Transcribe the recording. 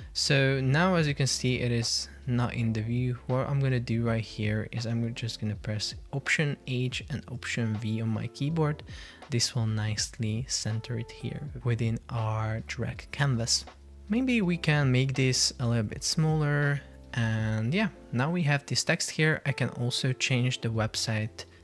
So now as you can see, it is not in the view. What I'm going to do right here is I'm just going to press Option H and Option V on my keyboard. This will nicely center it here within our drag canvas. Maybe we can make this a little bit smaller. And yeah, now we have this text here. I can also change the website